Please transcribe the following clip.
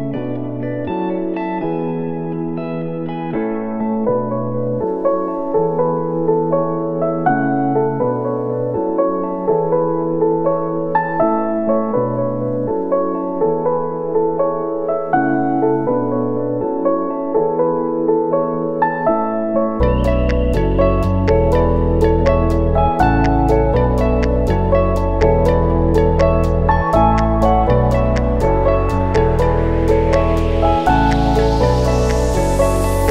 (no speech)